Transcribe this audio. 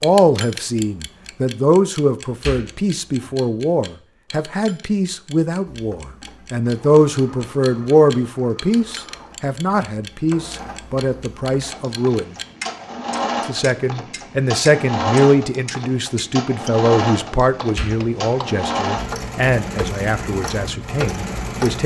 All have seen that those who have preferred peace before war have had peace without war, and that those who preferred war before peace have not had peace, but at the price of ruin. The second merely to introduce the stupid fellow whose part was nearly all gesture, and, as I afterwards ascertained, was